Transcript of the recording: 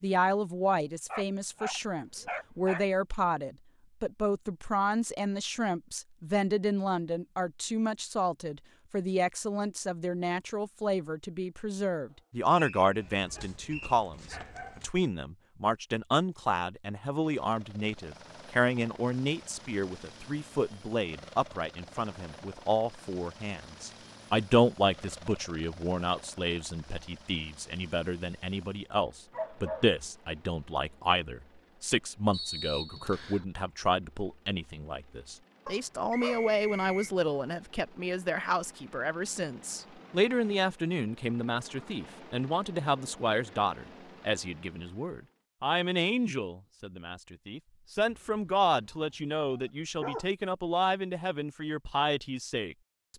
The Isle of Wight is famous for shrimps, where they are potted, but both the prawns and the shrimps vended in London are too much salted for the excellence of their natural flavor to be preserved. The honor guard advanced in 2 columns. Between them marched an unclad and heavily armed native, carrying an ornate spear with a 3-foot blade upright in front of him with all 4 hands. I don't like this butchery of worn-out slaves and petty thieves any better than anybody else, but this I don't like either. 6 months ago, Gurkirk wouldn't have tried to pull anything like this. They stole me away when I was little and have kept me as their housekeeper ever since. Later in the afternoon came the master thief, and wanted to have the squire's daughter, as he had given his word. I am an angel, said the master thief, sent from God to let you know that you shall be taken up alive into heaven for your piety's sake.